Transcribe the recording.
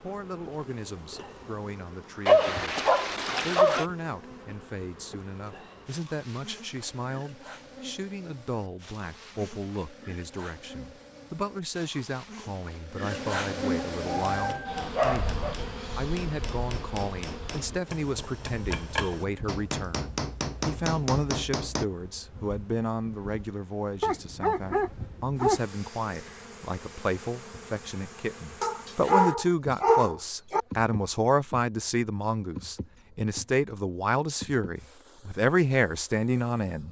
Poor little organisms growing on the tree of life. They would burn out and fade soon enough. Isn't that much? She smiled, shooting a dull, black, awful look in his direction. The butler says she's out calling, but I thought I'd wait a little while. Anyhow, Eileen had gone calling, and Stephanie was pretending to await her return. He found one of the ship's stewards, who had been on the regular voyages to South Africa. Angus had been quiet, like a playful, affectionate kitten. But when the two got close, Adam was horrified to see the mongoose, in a state of the wildest fury, with every hair standing on end.